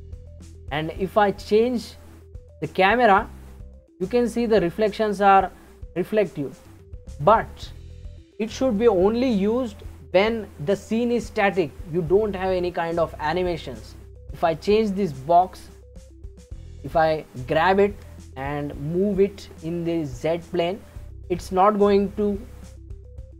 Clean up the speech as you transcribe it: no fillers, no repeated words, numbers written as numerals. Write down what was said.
And if I change the camera, you can see the reflections are reflective, but it should be only used when the scene is static. You don't have any kind of animations. If I change this box, if I grab it and move it in the Z plane, it's not going to